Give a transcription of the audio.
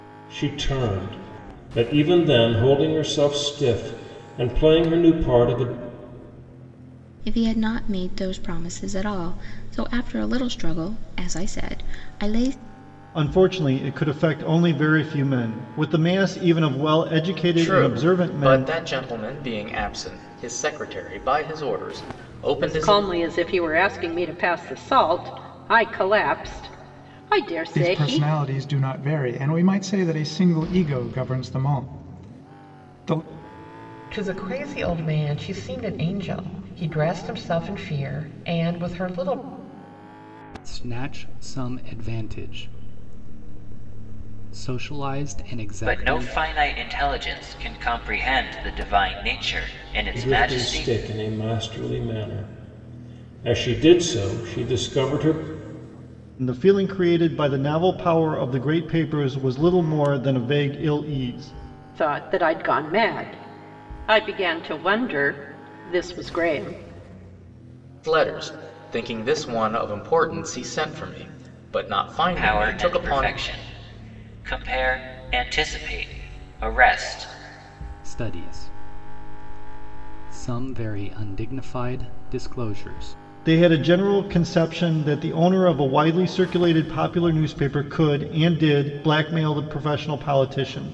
She turned, but even then holding herself stiff and playing her new part of a... If he had not made those promises at all, so after a little struggle, as I said, I lay... Unfortunately, it could affect only very few men, with the mass even of well-educated and observant men... but that gentleman being absent, his secretary, by his orders, opened his... calmly as if he were asking me to pass the salt, I collapsed. I dare say these personalities do not vary, and we might say that a single ego governs them all. To the crazy old man, she seemed an angel. He dressed himself in fear, and with her little... snatch some advantage. Socialized and exactly... But no finite intelligence can comprehend the divine nature in its majesty. He gripped his stick in a masterly manner. As she did so, she discovered her... And the feeling created by the naval power of the great papers was little more than a vague ill-ease. Thought that I'd gone mad. I began to wonder... This was Graham. Letters. Thinking this one of importance, he sent for me, but not finding power, took upon perfection. Compare, anticipate, arrest. Studies. Some very undignified disclosures. They had a general conception that the owner of a widely circulated popular newspaper could, and did, blackmail the professional politician.